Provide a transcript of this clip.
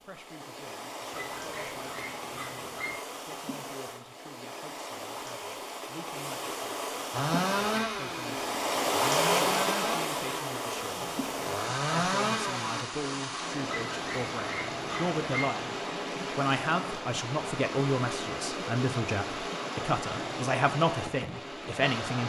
fresh food to drink, getting on board into truly outside travel, looking like communicating with the show, either bull, troopage, or grey, nor with the lion. When I have, I shall not forget all your messages, and Little Jack, the cutter, as I have not a thing, if anything